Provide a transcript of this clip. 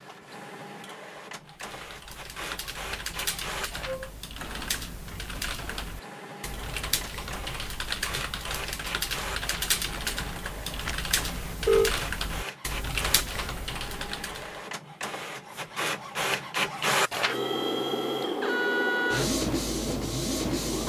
(no speech)